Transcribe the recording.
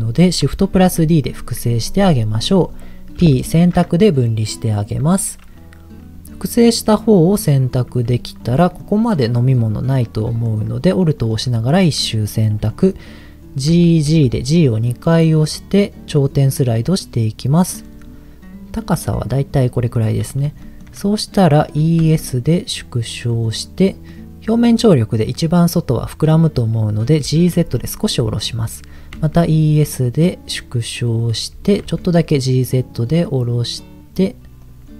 のでシフトプラス D で複製してあげましょう。P 選択で分離してあげます。複製した方を選択できたら、ここまで飲み物ないと思うので、Alt を押しながら1周選択。GG で G を2回押して頂点スライドしていきます。高さはだいたいこれくらいですね。そうしたら ES で縮小して、表面張力で一番外は膨らむと思うので GZ で少し下ろします。また ES で縮小して、ちょっとだけ GZ で下ろして、